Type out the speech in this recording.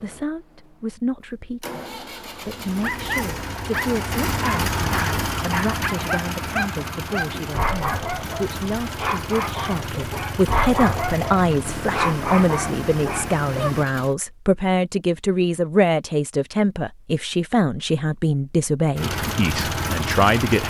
The sound was not repeated, but to make sure, Sophia slipped out and wrapped it around the canvas before she went in, which laughed a good sharply, with head up and eyes flashing ominously beneath scowling brows, prepared to give Therese a rare taste of temper if she found she had been disobeyed. Eat and tried to get